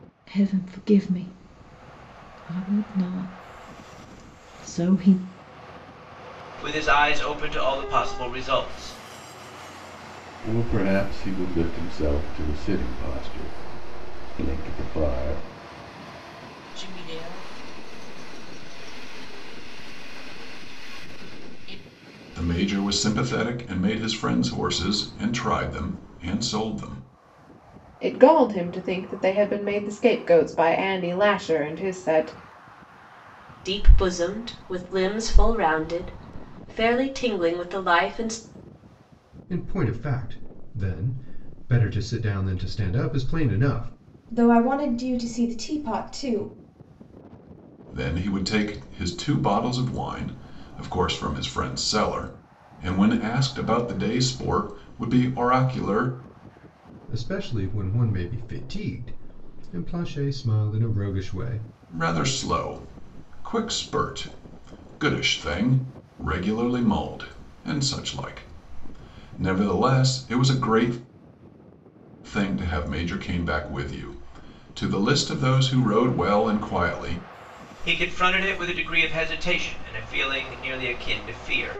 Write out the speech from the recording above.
Heaven forgive me, I would not. So he... With his eyes open to all the possible results. Or perhaps he would lift himself to a sitting posture, blink at the fire. Jimmy Dale. The Major was sympathetic and made his friends horses, and tried them, and sold them. It galled him to think that they had been made the scapegoats by Andy Lasher and his set. Deep-bosomed, with limbs full-rounded, fairly tingling with the life and... In point of fact, then, better to sit down than to stand up is plain enough. Though I wanted you to see the teapot, too. Then he would take his 2 bottles of wine, of course from his friend's cellar, and when asked about the day's sport, would be oracular, especially when one may be fatigued, and Planchet smiled in a roguish way. Rather slow, quick spurt, goodish thing, regularly mulled, and such like. Nevertheless, it was a great thing to have Major Caneback with you. To the list of those who rode well and quietly, he confronted it with a degree of hesitation and a feeling nearly akin to fear.